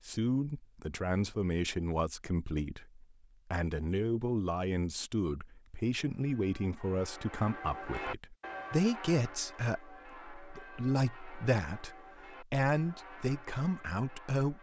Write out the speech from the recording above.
Soon the transformation was complete, and a noble lion stood patiently waiting for us to come up with it. They get like that, and they come out